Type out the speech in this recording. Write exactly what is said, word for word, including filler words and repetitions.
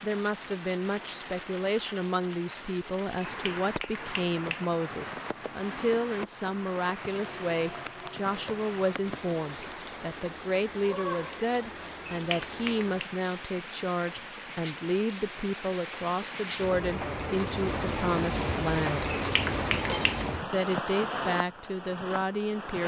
There must have been much speculation among these people as to what became of Moses, until in some miraculous way Joshua was informed that the great leader was dead and that he must now take charge and lead the people across the Jordan into the promised land. That it dates back to the Herodian period.